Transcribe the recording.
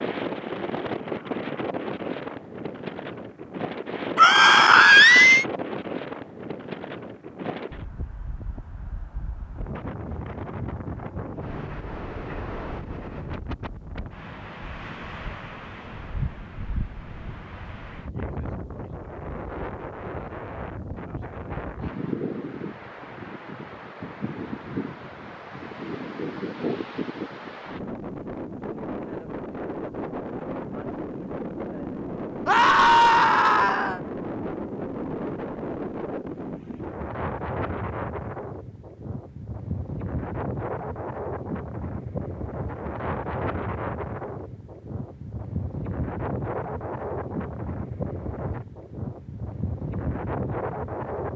(no speech)